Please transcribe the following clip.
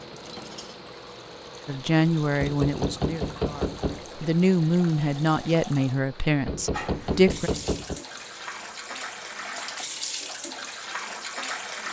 of January, when it was nearly dark. The new moon had not yet made her appearance. Dick